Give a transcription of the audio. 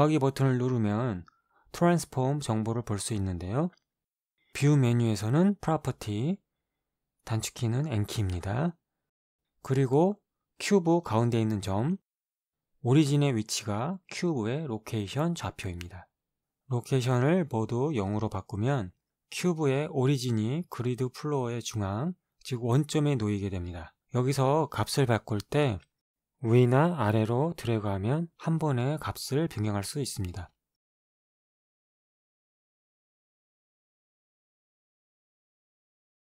더하기 버튼을 누르면 트랜스폼 정보를 볼 수 있는데요. 뷰 메뉴에서는 프로퍼티, 단축키는 N키입니다. 그리고 큐브 가운데 있는 점, 오리진의 위치가 큐브의 로케이션 좌표입니다. 로케이션을 모두 0으로 바꾸면 큐브의 오리진이 그리드 플로어의 중앙, 즉 원점에 놓이게 됩니다. 여기서 값을 바꿀 때 위나 아래로 드래그하면 한 번에 값을 변경할 수 있습니다.